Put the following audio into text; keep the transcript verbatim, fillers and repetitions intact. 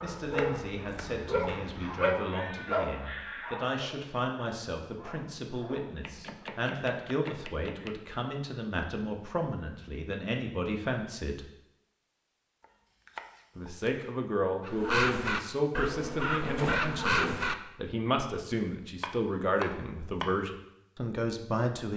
Mister Lindsay had said to me as we drove along to the inn, that I should find myself the principal witness, and that Gilverthwaite would come into the matter more prominently than anybody fancied. For the sake of a girl who avoided him so persistently and intentionally that he must assume that she still regarded him with aversion, and goes by to